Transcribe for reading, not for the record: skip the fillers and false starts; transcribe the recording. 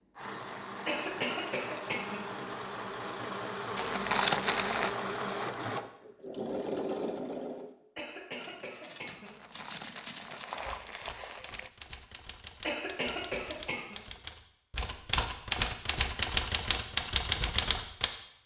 (no speech)